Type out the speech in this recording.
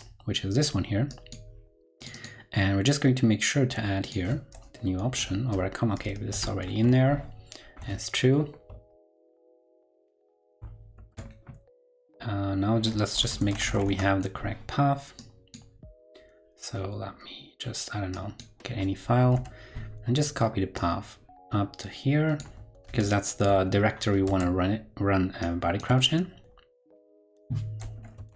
which is this one here. And we're just going to make sure to add here the new option over a comma. Okay, this is already in there. It's true. Now let's just make sure we have the correct path. So let me just, I don't know, get any file and just copy the path up to here, because that's the directory we want to run Bodycrouch in.